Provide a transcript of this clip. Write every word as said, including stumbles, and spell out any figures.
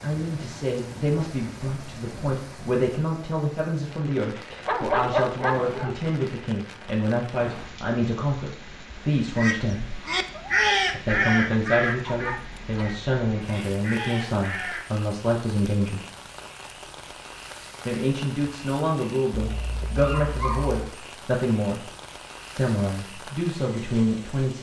I mean to say, they must be brought to the point where they cannot tell the heavens from the earth. For I shall tomorrow contend with the king, and when I fight, I mean to conquer. These will understand. If they come within sight of each other, they must certainly conquer and make no sign, unless life is in danger. The ancient dukes no longer ruled them. Government was a void, nothing more. Samurai, do so between twenty